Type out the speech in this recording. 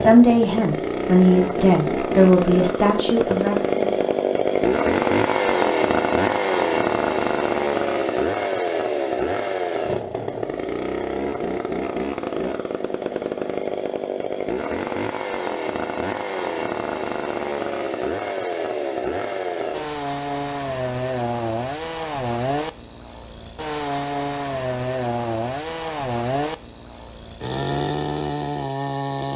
Some day hence, when he is dead, there will be a statue erected.